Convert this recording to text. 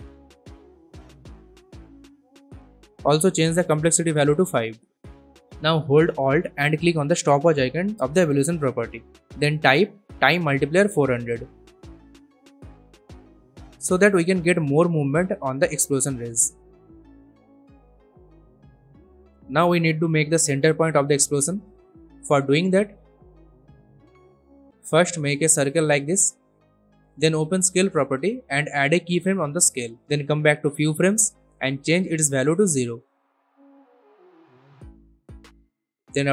Also change the complexity value to 5. Now hold Alt and click on the stopwatch icon of the evolution property. Then type time multiplier 400 so that we can get more movement on the explosion rays. Now we need to make the center point of the explosion. For doing that, first make a circle like this. Then open scale property and add a keyframe on the scale. Then come back to few frames and change its value to 0.